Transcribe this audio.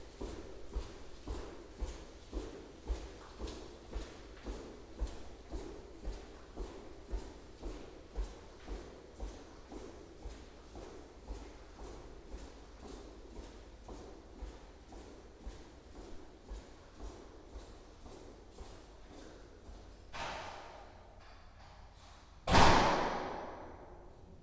(no speech)